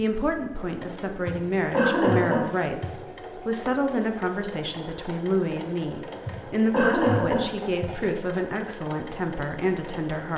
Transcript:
The important point of separating marriage from marital rights was settled in a conversation between Louis and me, in the course of which he gave proof of an excellent temper and a tender heart.